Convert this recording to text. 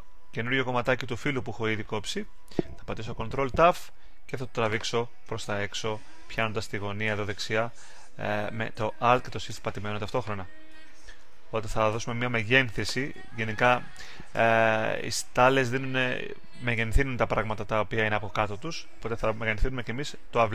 καινούριο κομματάκι του φύλου που έχω ήδη κόψει. Θα πατήσω Ctrl-Tab και θα το τραβήξω προς τα έξω, πιάνοντας τη γωνία εδώ δεξιά με το Alt και το Shift πατημένο ταυτόχρονα. Οπότε θα δώσουμε μια μεγένθηση. Γενικά οι στάλες μεγενθύνουν τα πράγματα τα οποία είναι από κάτω τους, οπότε θα μεγενθύνουμε και εμείς το αυλάκι.